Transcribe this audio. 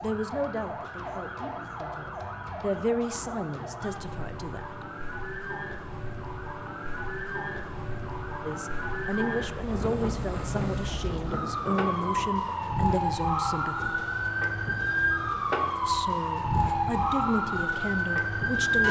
There was no doubt that they felt deeply for her. Their very silence testified to that. An Englishman has always felt somewhat ashamed of his own emotion and of his own sympathy. Soul, a dignity of candor which